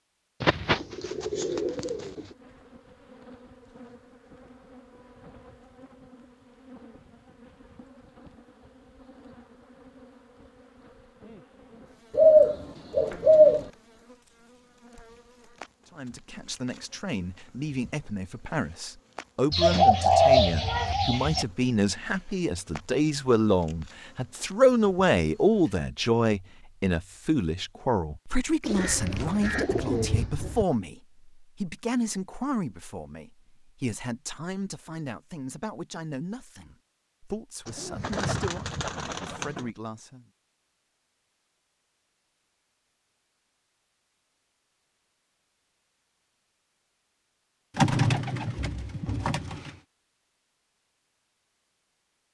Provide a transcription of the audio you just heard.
Time to catch the next train, leaving Epinay for Paris. Oberon and Titania, who might have been as happy as the days were long, had thrown away all their joy in a foolish quarrel. Frederick Larsen arrived at the Glantier before me. He began his inquiry before me. He has had time to find out things about which I know nothing. Thoughts were suddenly still up with Frederick Larsen.